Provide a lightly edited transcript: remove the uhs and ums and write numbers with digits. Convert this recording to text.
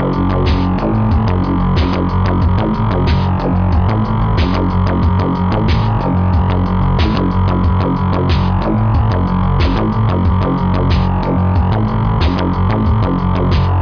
(no speech)